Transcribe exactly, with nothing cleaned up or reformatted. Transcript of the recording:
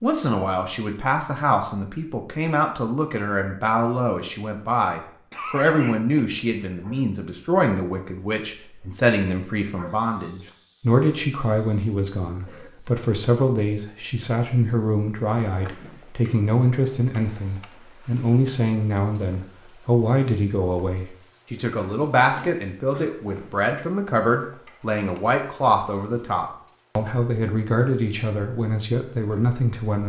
Once in a while, she would pass a house, and the people came out to look at her and bow low as she went by, for everyone knew she had been the means of destroying the wicked witch and setting them free from bondage. Nor did she cry when he was gone, but for several days she sat in her room dry-eyed, taking no interest in anything, and only saying now and then, "Oh, why did he go away?" She took a little basket and filled it with bread from the cupboard, laying a white cloth over the top. How they had regarded each other when as yet they were nothing to one